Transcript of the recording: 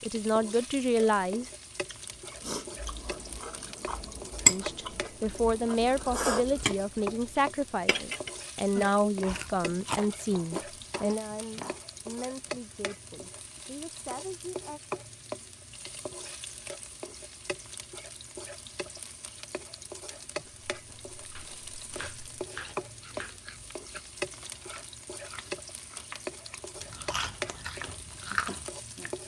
It is not good to realize before the mere possibility of making sacrifices, and now you've come and seen, and I'm immensely grateful. Do you savagely act?